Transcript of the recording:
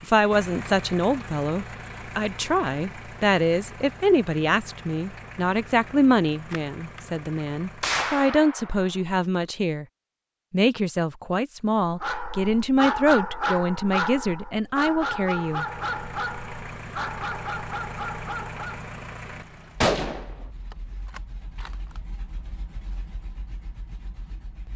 If I wasn't such an old fellow, I'd try. That is, if anybody asked me. Not exactly money, ma'am," said the man, "for I don't suppose you have much here. Make yourself quite small, get into my throat, go into my gizzard, and I will carry you."